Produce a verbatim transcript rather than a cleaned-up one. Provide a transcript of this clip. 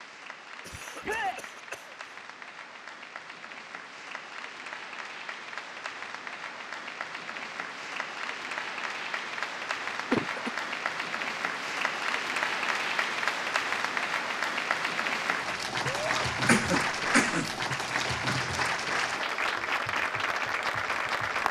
(no speech)